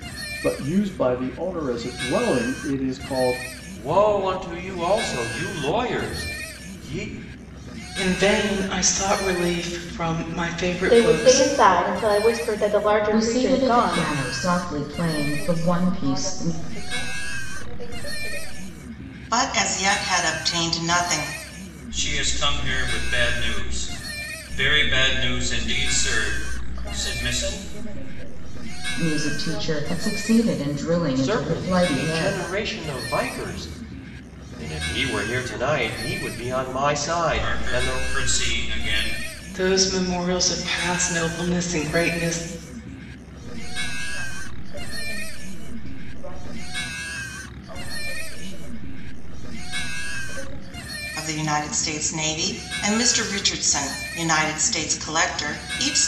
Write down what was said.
but used by the owner as a dwelling, it is called, woe unto you also, you lawyers! In vain I sought relief from my favorite books. They would stay inside until I whispered that the larger creature had gone. The piano softly playing the one-piece. But as yet had obtained nothing. She has come here with bad news. Very bad news indeed, sir, said Mrs. Music teacher had succeeded in drilling into the flighty head. A generation of vipers. And if he were here tonight, he would be on my side. And proceeding again. Those memorials of past nobleness and greatness. Of the United States Navy, and Mr. Richardson, United States Collector, each